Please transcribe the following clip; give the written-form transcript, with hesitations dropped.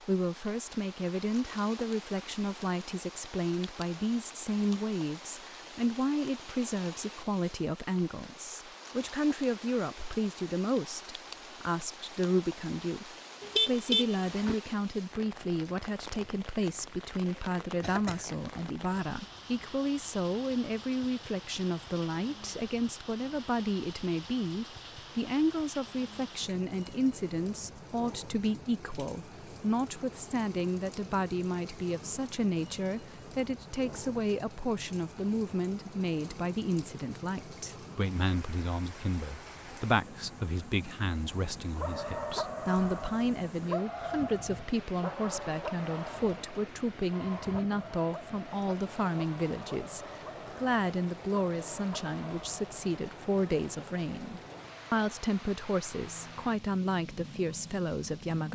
We will first make evident how the reflection of light is explained by these same waves, and why it preserves equality of angles. "Which country of Europe pleased you the most?" asked the rubicund youth. Fray Sibyla then recounted briefly what had taken place between Padre Damaso and Ibarra. Equally so, in every reflection of the light, against whatever body it may be, the angles of reflection and incidence ought to be equal, notwithstanding that the body might be of such a nature that it takes away a portion of the movement made by the incident light. The great man put his arms akimbo, the backs of his big hands resting on his hips. Down the Pine Avenue, hundreds of people on horseback and on foot were trooping into Minato from all the farming villages, glad in the glorious sunshine which succeeded 4 days of rain. Mild-tempered horses, quite unlike the fierce fellows of Yamagata.